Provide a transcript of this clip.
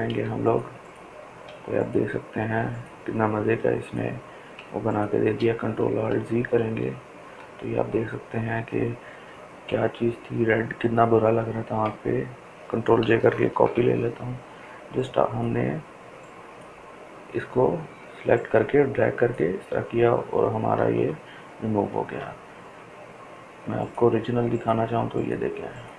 आएंगे हम लोग। तो आप देख सकते हैं कितना मज़े का इसमें वो बना के दे दिया। Ctrl+Alt+Z करेंगे तो ये आप देख सकते हैं कि क्या चीज़ थी। रेड कितना बुरा लग रहा था वहाँ पे। Ctrl+J करके कॉपी ले लेता हूँ। जस्ट हमने इसको सिलेक्ट करके ड्रैग करके इस तरह किया और हमारा ये रिमूव हो गया। मैं आपको ओरिजिनल दिखाना चाहूँ तो ये देखें।